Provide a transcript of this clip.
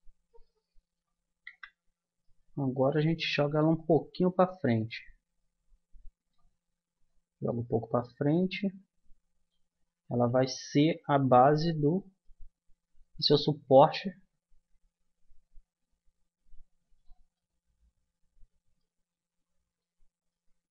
Agora a gente joga ela um pouquinho para frente. Joga um pouco para frente. Ela vai ser a base do seu suporte.